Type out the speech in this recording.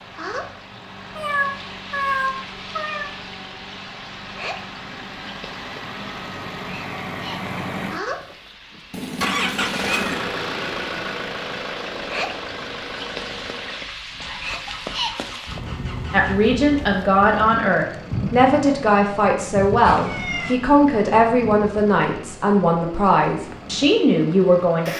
At Regent of God on Earth. Never did Guy fight so well. He conquered every one of the knights and won the prize. She knew you were going to